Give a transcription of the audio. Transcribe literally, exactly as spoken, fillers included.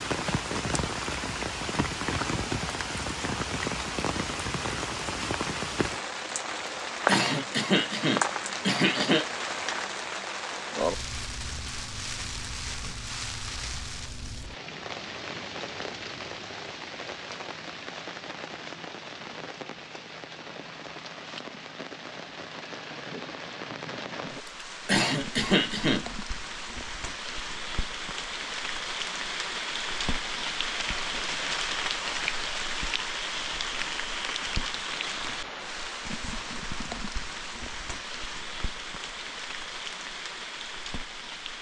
(no speech)